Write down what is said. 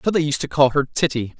but they used to call her Titty.